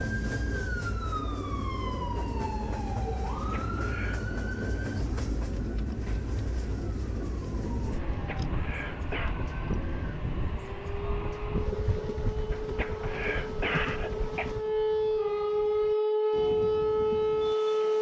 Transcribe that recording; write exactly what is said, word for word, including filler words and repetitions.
(no speech)